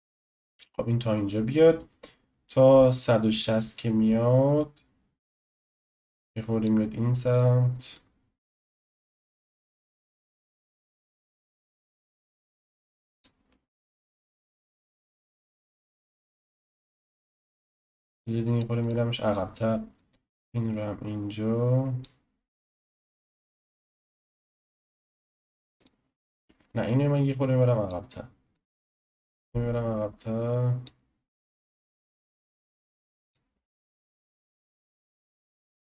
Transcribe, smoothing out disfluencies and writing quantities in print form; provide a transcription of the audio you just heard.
خب این تا اینجا بیاد، تا 160 که میاد یه خورده میاد این سمت. زیدین یه خورده میرمش عقب‌تر، این رو هم اینجا. نه اینو من یه خورده میبرم عقب‌تر، میبرم عقب‌تر.